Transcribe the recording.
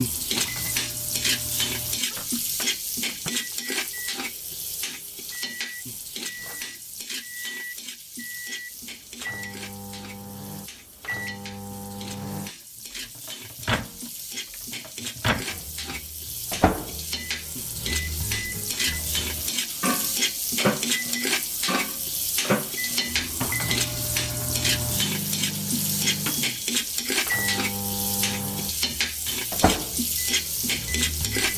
(no speech)